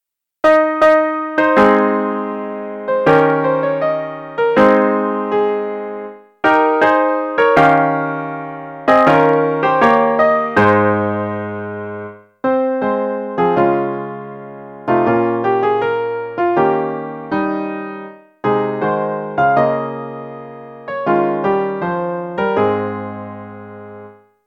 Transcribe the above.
(no speech)